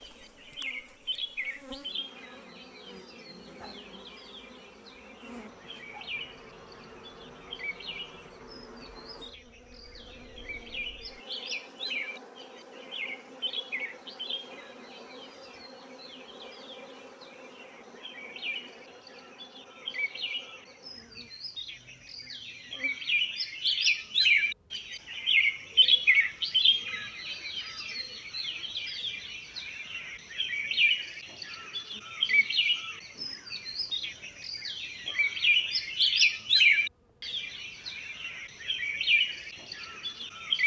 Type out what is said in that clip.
(no speech)